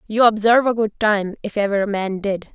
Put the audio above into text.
You observe a good time, if ever a man did.